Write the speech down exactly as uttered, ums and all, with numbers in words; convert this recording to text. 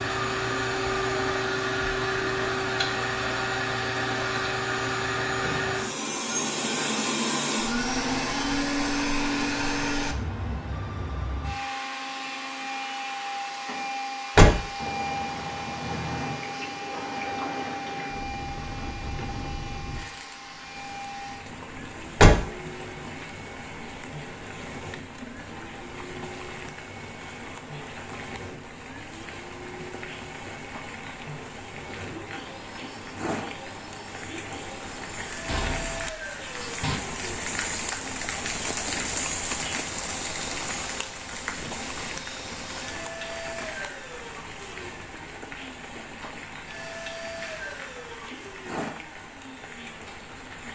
(no speech)